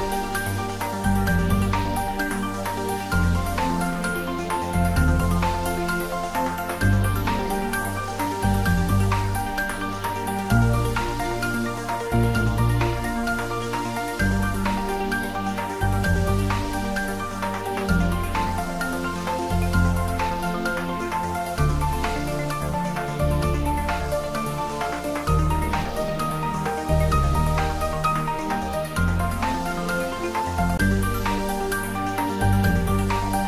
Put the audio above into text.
(no speech)